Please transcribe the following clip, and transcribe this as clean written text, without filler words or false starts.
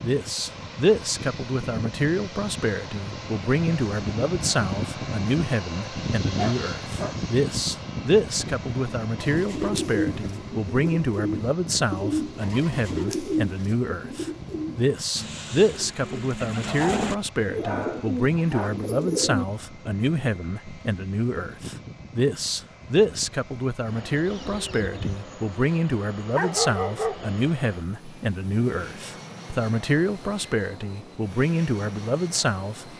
This, coupled with our material prosperity, will bring into our beloved South a new heaven and a new earth. This, coupled with our material prosperity, will bring into our beloved South a new heaven and a new earth. This, coupled with our material prosperity, will bring into our beloved South a new heaven and a new earth. This, coupled with our material prosperity, will bring into our beloved South a new heaven and a new earth. With our material prosperity, will bring into our beloved South